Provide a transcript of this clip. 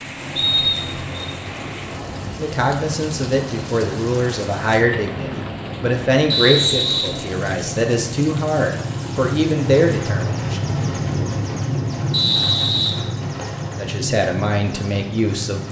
The cognizance of it before the rulers of a higher dignity. But if any great difficulty arise that is too hard for even their determination, such as had a mind to make use of